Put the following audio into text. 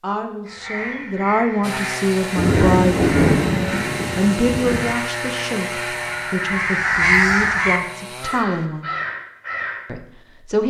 I will say that I want to see what my bride will do, and give you a watch the shape which has the 3 drops of tallow on it. So